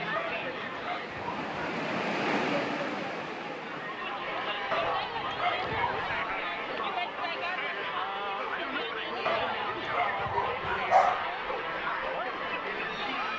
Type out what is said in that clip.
(no speech)